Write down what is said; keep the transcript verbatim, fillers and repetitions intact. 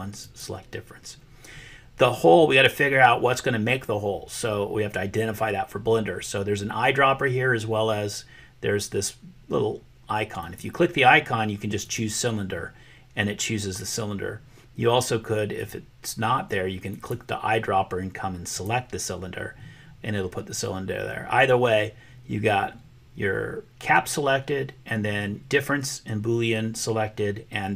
ones, select difference. The hole, we got to figure out what's going to make the hole. So we have to identify that for Blender. So there's an eyedropper here, as well as there's this little icon. If you click the icon, you can just choose cylinder, and it chooses the cylinder. You also could, if it's not there, you can click the eyedropper and come and select the cylinder, and it'll put the cylinder there. Either way, you got your cap selected, and then difference and Boolean selected, and